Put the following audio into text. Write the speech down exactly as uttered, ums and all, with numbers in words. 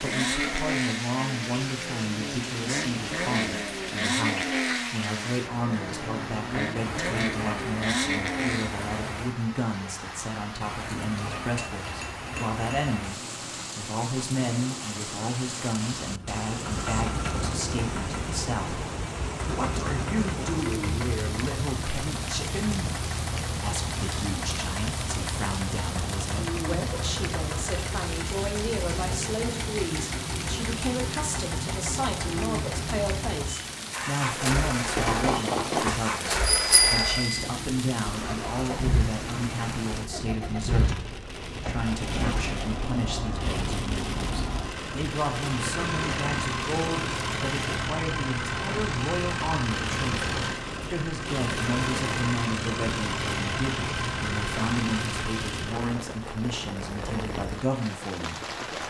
But we take part in the long, wonderful, and ridiculous feat of combat in the house, when our great army was held back by red-clad Japanese and fear of a lot of wooden guns that sat on top of the enemy's breastworks, while that enemy, with all his men and with all his guns and bags and baggage, was escaping to the south. "What are you doing here, little penny chicken?" asked the huge giant as he frowned down at his head. "Well, chicken," said Fanny, drawing nearer by slow degrees. She became accustomed to the sight of Margaret's pale face. Now for months already, with others, had chased up and down and all over that unhappy old state of Missouri, trying to capture and punish these bands of murderers. They brought home so many bags of gold that it required the entire royal army to trace them. After his death, members of the men of the regiment were indignant when they found him in his papers warrants and commissions intended by the governor for them.